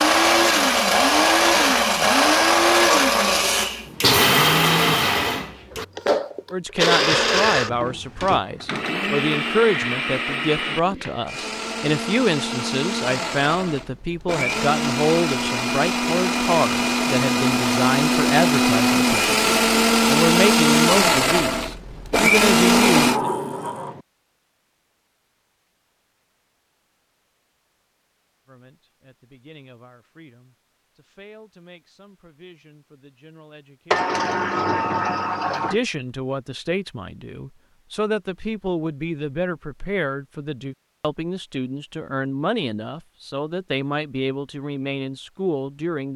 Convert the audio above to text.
Words cannot describe our surprise or the encouragement that the gift brought to us. In a few instances, I found that the people had gotten hold of some bright-colored cards that had been designed for advertising purposes, and were making the most of these, even as a youth. Government, at the beginning of our freedom, to fail to make some provision for the general education, in addition to what the states might do, so that the people would be the better prepared for the duty of helping the students to earn money enough so that they might be able to remain in school during